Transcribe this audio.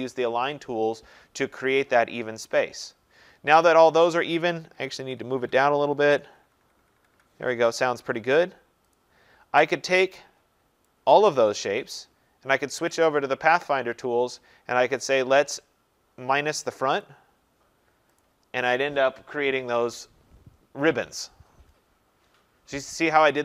use the align tools to create that even space. Now that all those are even, I actually need to move it down a little bit. There we go, sounds pretty good. I could take all of those shapes and I could switch over to the Pathfinder tools and I could say let's minus the front, and I'd end up creating those ribbons. Do you see how I did